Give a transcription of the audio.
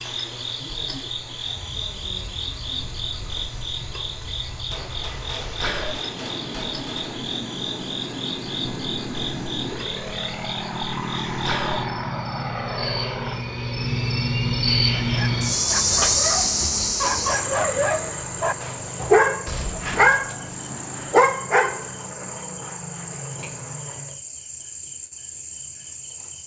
(no speech)